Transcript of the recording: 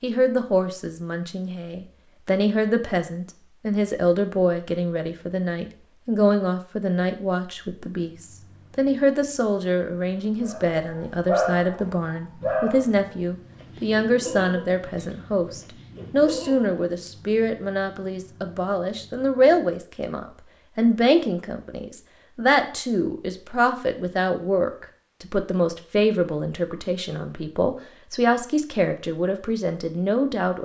He heard the horses munching hay. Then he heard the peasant and his elder boy getting ready for the night, and going off for the night watch with the beasts. Then he heard the soldier arranging his bed on the other side of the barn, with his nephew, the younger son of their peasant host. No sooner were the spirit monopolies abolished than the railways came up, and banking companies. That, too, is profit without work, to put the most favourable interpretation on people. Sviazhsky's character would have presented no doubt